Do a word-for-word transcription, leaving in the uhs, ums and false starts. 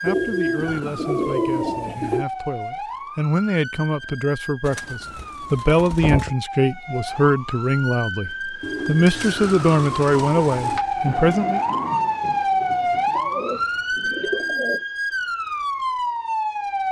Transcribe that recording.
After the early lessons by gaslight and half toilet, and when they had come up to dress for breakfast, the bell of the entrance gate was heard to ring loudly. The mistress of the dormitory went away, and presently